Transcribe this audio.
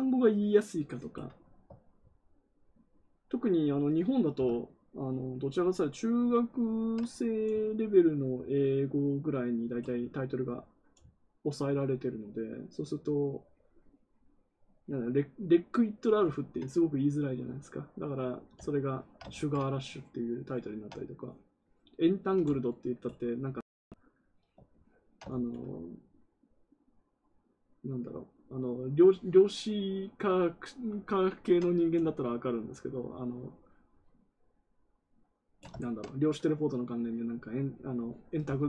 単語が言いやすいかとか、特に日本だとどちらかというと中学生レベルの英語ぐらいに大体タイトルが抑えられてるので、そうするとレック・イット・ラルフってすごく言いづらいじゃないですか。だからそれがシュガーラッシュっていうタイトルになったりとか、エンタングルドって言ったってなんかなんだろう、量子科学系の人間だったらわかるんですけど、なんだろう、量子テレポートの関連でなんかエンタグ